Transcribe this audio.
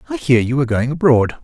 I hear you are going abroad.